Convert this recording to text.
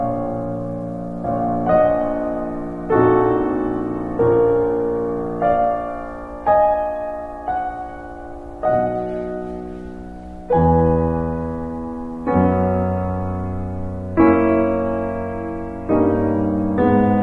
(no speech)